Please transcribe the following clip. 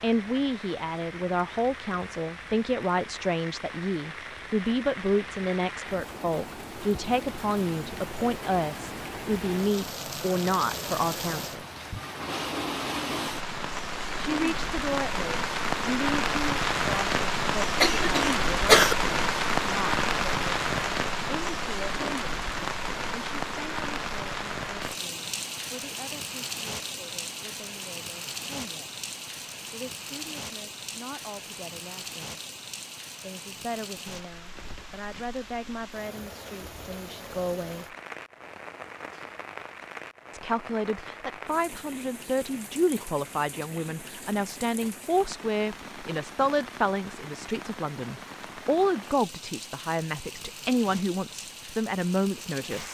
And we, he added, with our whole counsel, think it right strange that ye, who be but brutes and inexpert folk, do take upon you to appoint us, who be meet or not, for our counsel. She reached the door at length, and being too exhausted, with a studiousness not altogether natural. Things is better with me now, but I'd rather beg my bread in the streets than you should go away. It's calculated that 530 duly qualified young women are now standing foursquare in a solid phalanx in the streets of London, all agog to teach the higher mathics to anyone who wants them at a moment's notice.